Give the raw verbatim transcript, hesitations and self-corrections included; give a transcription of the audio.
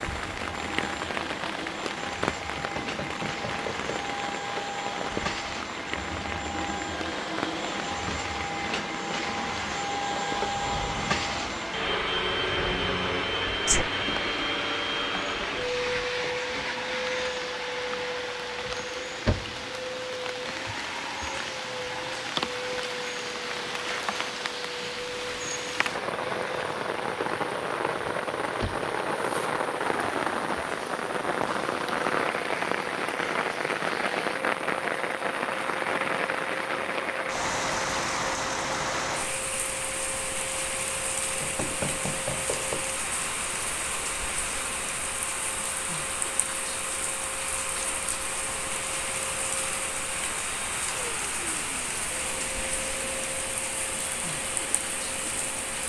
(no speech)